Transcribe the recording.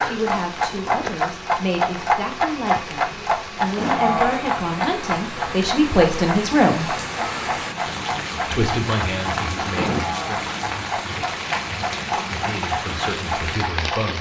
He would have 2 others made exactly like him, and when the emperor had gone hunting, they should be placed in his room. Twisted my hands and his made instructions. For certain for people in bones.